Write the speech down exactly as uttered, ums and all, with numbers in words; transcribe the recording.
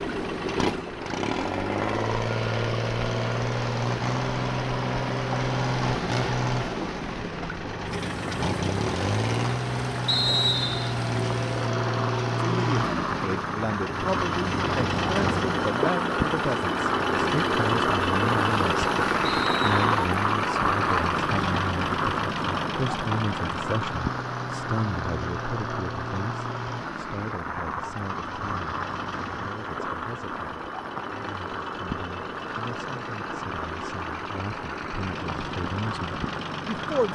Landed probably and transferred the back to the presence. State cars are running on the west. Nine random small boys hanging around the first moments of the session, stunned by the rapidity of events, startled by the sound of time, nervous but hesitant, and there's something sitting outside, laughing, painful, their names.